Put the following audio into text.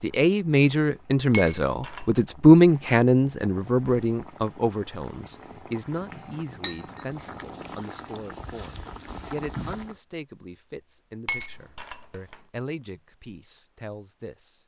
The A major intermezzo, with its booming cannons and reverberating overtones, is not easily defensible on the score of form, yet it unmistakably fits in the picture. An elegiac piece tells this.